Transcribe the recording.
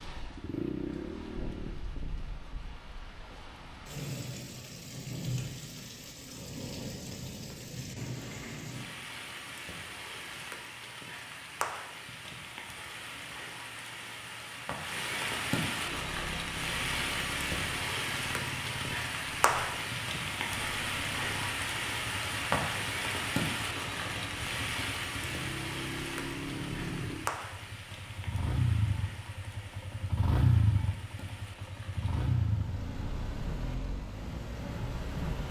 (no speech)